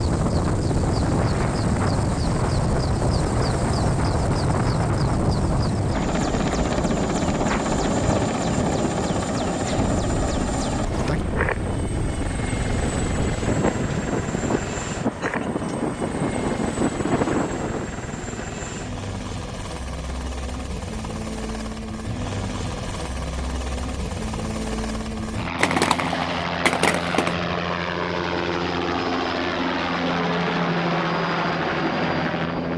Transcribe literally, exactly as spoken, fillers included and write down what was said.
(no speech)